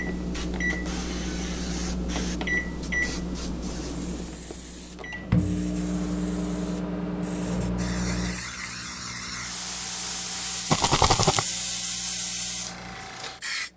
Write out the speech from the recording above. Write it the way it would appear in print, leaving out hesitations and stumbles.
(no speech)